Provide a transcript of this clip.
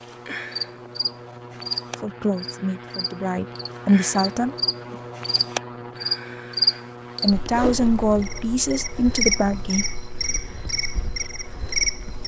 For clothes made for the bride and the sultan, and 1,000 gold pieces into the bargain.